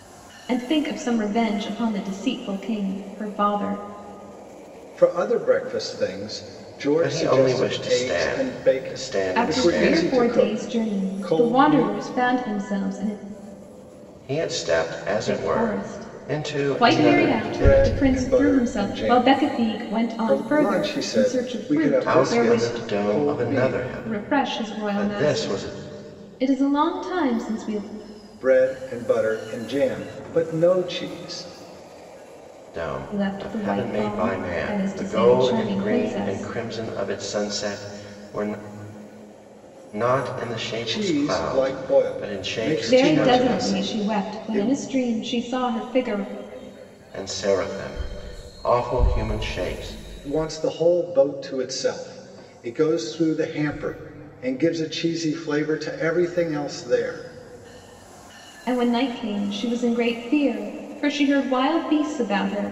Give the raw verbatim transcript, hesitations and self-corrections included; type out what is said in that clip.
and think of some revenge upon the deceitful king, her father. For other breakfast things, George suggested eggs and bacon. Stand After three or four days' journey, the wanderers found themselves in a He had stepped, as it were, forest. into Quite wearied out, the prince threw himself, while Bécafigue went on further lunch, in said, search of fruit wherewith the dome of another heaven. refresh his royal master. This was a... It is a long time since we have bread and butter and jam, but no cheese. Dome left of the heaven made by man, the gold and green and crimson of its sunset were not in the shapes of clouds, like oil, but in shapes of Very desolately she wept, when in a stream she saw her figure and seraphim, awful human shapes. It wants the whole boat to itself. It goes through the hamper and gives a cheesy flavor to everything else there. And when night came, she was in great fear, for she heard wild beasts about her,